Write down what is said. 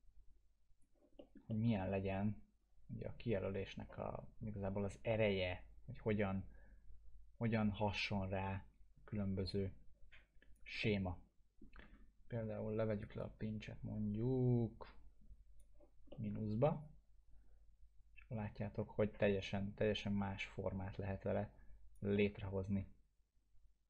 hogy milyen legyen ugye a kijelölésnek igazából az ereje, hogy hogyan hasson rá különböző séma. Például levegyük le a pincset mondjuk mínuszba, és látjátok, hogy teljesen más formát lehet vele létrehozni.